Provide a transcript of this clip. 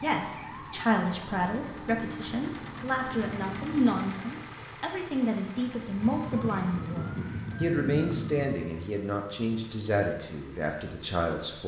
Yes, childish prattle, repetitions, laughter at nothing, nonsense, everything that is deepest and most sublime in the world. He had remained standing, and he had not changed his attitude after the child's